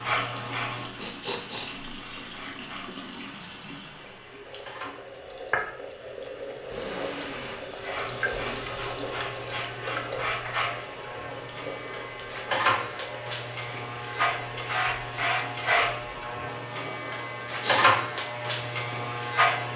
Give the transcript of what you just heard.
(no speech)